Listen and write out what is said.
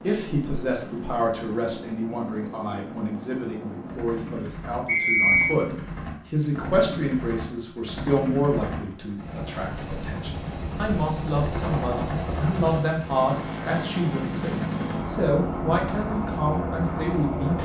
If he possessed the power to arrest any wandering eye when exhibiting the glories of his altitude on foot, his equestrian graces were still more likely to attract attention. I must love somebody, and love them hard, as children say. So why can't you come and stay with me?